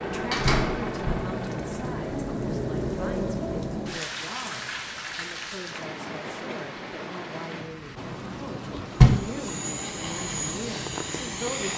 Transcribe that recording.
Trampling through mountain sides causes light vines begin to grow broad, and the curved arcs fall short, while wide-ranging points approach and nearly reach the end and near. This is though this